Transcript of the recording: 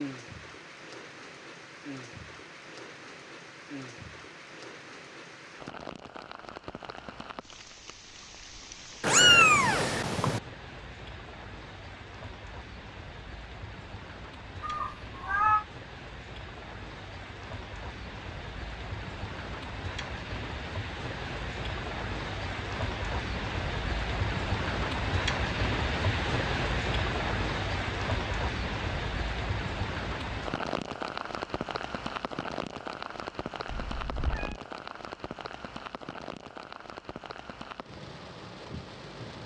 (no speech)